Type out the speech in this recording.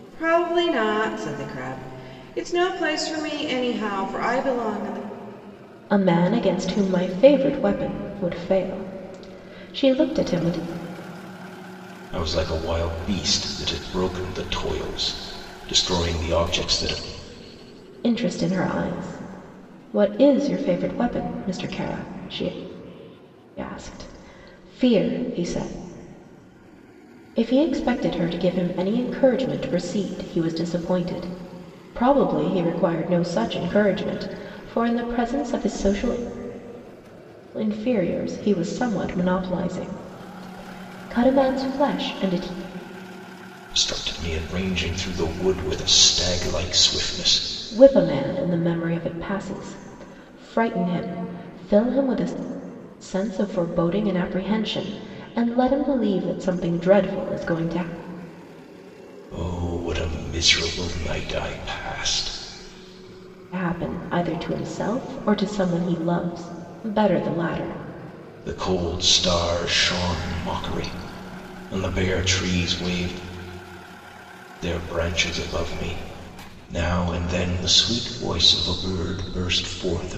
"Probably not," said the crab. "It's no place for me anyhow, for I belong in the—" "A man against whom my favorite weapon would fail." She looked at him with... I was like a wild beast that had broken the toils, destroying the objects that have... Interest in her eyes. "What is your favorite weapon, Mr. Kara?" she asked. "Fear," he said. If he expected her to give him any encouragement to proceed, he was disappointed. Probably he required no such encouragement, for in the presence of his social inferiors he was somewhat monopolizing. Cut a man's flesh and it struck me, and ranging through the wood with a stag-like swiftness. Whip a man and the memory of it passes. Frighten him, fill him with a sense of foreboding and apprehension, and let him believe that something dreadful is going to happen. Oh, what a miserable night I passed. Happen either to himself or to someone he loves. Better the latter. The cold stars shone in mockery, and the bare trees waved their branches above me. Now and then the sweet voice of a bird burst forth